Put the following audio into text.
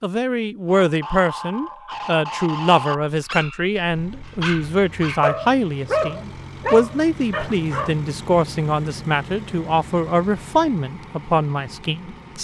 A very worthy person, a true lover of his country, and whose virtues I highly esteem, was lately pleased in discoursing on this matter to offer a refinement upon my scheme.